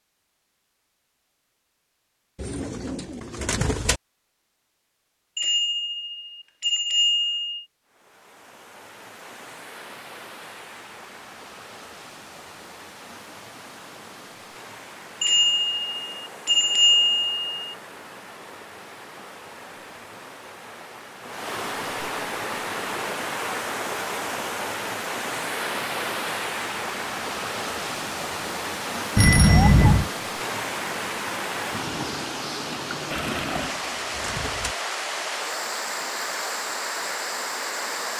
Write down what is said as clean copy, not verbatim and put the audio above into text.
(no speech)